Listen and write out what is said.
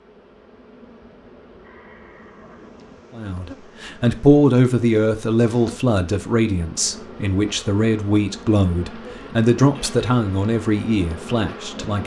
cloud, and poured over the earth a level flood of radiance, in which the red wheat glowed, and the drops that hung on every ear flashed like